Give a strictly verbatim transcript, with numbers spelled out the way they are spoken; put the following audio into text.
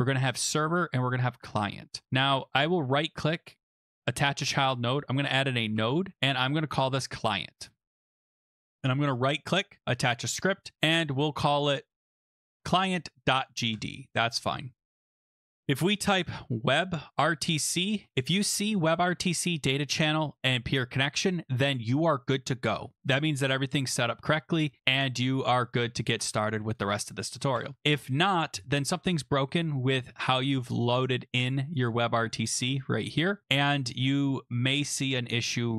We're going to have server and we're going to have client. Now I will right click, attach a child node. I'm going to add in a node and I'm going to call this client. And I'm going to right click, attach a script, and we'll call it client.gd. That's fine. If we type WebRTC, if you see WebRTC data channel and peer connection, then you are good to go. That means that everything's set up correctly and you are good to get started with the rest of this tutorial. If not, then something's broken with how you've loaded in your WebRTC right here, and you may see an issue